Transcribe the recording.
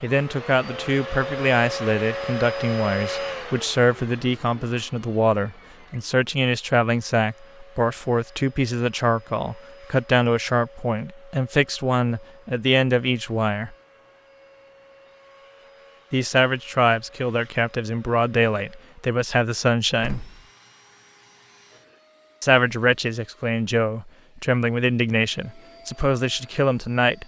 He then took out the two perfectly isolated conducting wires, which served for the decomposition of the water, and searching in his traveling sack, brought forth 2 pieces of charcoal, cut down to a sharp point, and fixed one at the end of each wire. These savage tribes killed their captives in broad daylight. They must have the sunshine. "Savage wretches," exclaimed Joe, trembling with indignation. "Suppose they should kill him tonight.